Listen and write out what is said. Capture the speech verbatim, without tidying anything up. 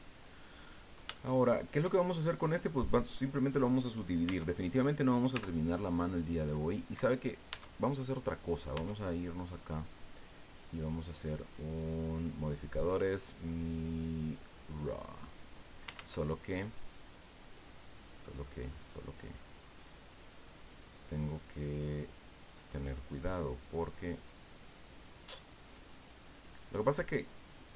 Ahora, ¿qué es lo que vamos a hacer con este? Pues simplemente lo vamos a subdividir. Definitivamente no vamos a terminar la mano el día de hoy. Y sabe que vamos a hacer otra cosa. Vamos a irnos acá y vamos a hacer un modificadores mirror. Solo que, solo que, solo que tengo que tener cuidado porque lo que pasa es que